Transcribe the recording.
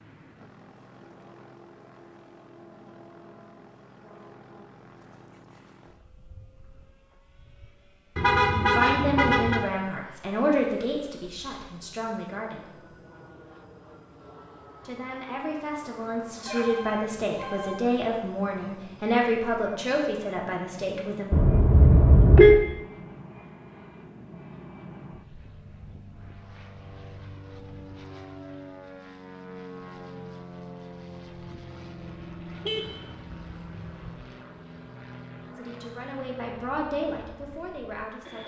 Find them within the ramparts, and order the gates to be shut and strongly guarded. To them, every festival instituted by the state was a day of mourning, and every public trophy set up by the state was a... to run away by broad daylight before they were out of sight.